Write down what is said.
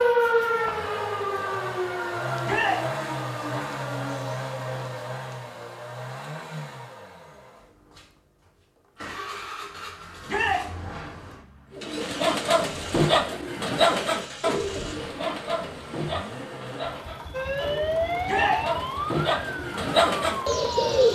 (no speech)